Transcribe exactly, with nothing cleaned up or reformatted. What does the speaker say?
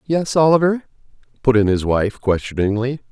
"Yes, Oliver?" put in his wife questioningly.